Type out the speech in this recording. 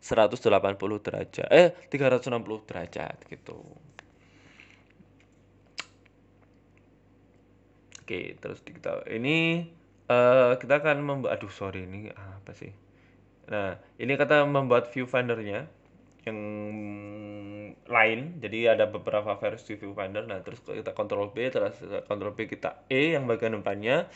360 derajat gitu. Oke, terus kita ini kita akan membuat ini apa sih? Nah, ini kita membuat viewfinder-nya yang lain. Jadi ada beberapa versi viewfinder. Nah, terus kita Ctrl B, terus Ctrl B kita E yang bagian depannya.